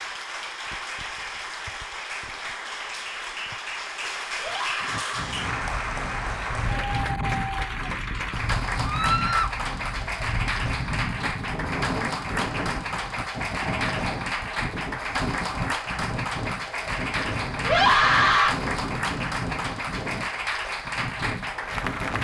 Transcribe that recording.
(no speech)